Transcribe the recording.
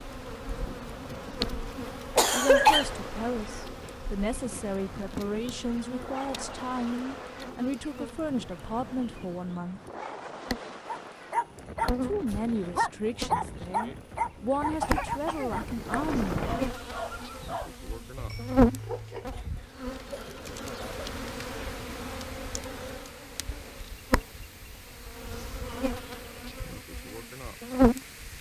Even close to Paris, the necessary preparations required time, and we took a furnished apartment for 1 month. Too many restrictions there. One has to travel like an army. Working up.